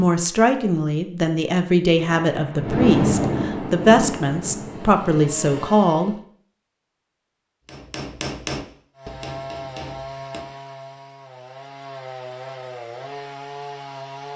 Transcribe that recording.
More strikingly than the everyday habit of the priest, the vestments, properly so called,